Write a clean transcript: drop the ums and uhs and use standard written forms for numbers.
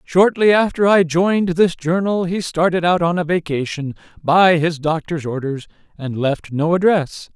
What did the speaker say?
Shortly after I joined this journal, he started out on a vacation by his doctor's orders and left no address.